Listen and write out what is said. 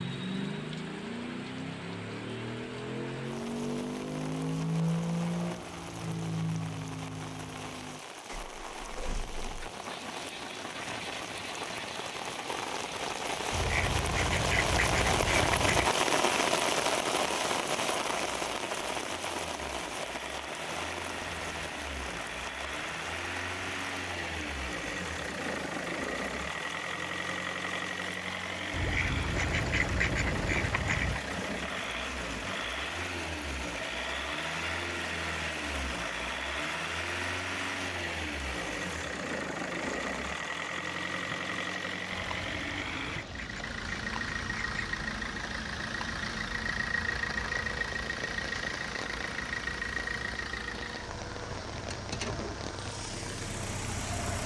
(no speech)